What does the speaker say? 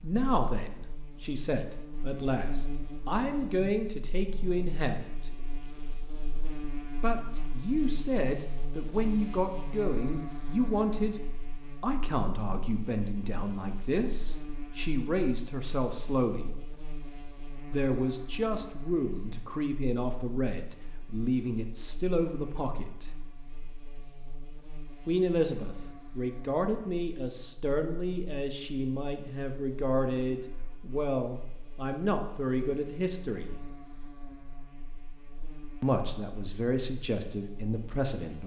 "Now then," she said at last, "I'm going to take you in hand." "But you said that when you got going you wanted—" "I can't argue bending down like this." She raised herself slowly. There was just room to creep in off the red, leaving it still over the pocket. Queen Elizabeth regarded me as sternly as she might have regarded, well, I'm not very good at history. Much that was very suggestive in the precedent